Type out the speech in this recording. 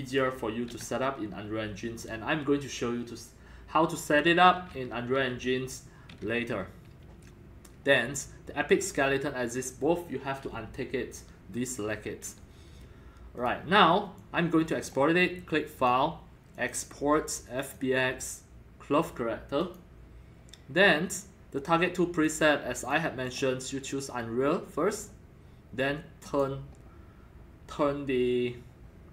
easier for you to set up in Unreal Engines, and I'm going to show you how to set it up in Unreal Engines later. Then the epic skeleton exists both. You have to untick it, deselect it. Alright, now I'm going to export it. Click File, Export FBX Cloth Character. Then the target tool preset, as I had mentioned, you choose Unreal first, then turn the